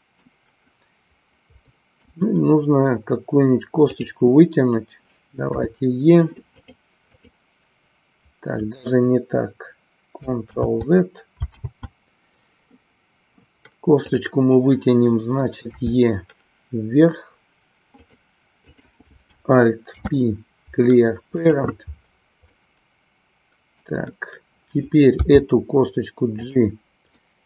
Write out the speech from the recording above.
Ну, нужно какую-нибудь косточку вытянуть. Давайте Е. Так, даже не так. Ctrl-Z. Косточку мы вытянем, значит, Е вверх. Alt-P. Clear Parent. Так, теперь эту косточку G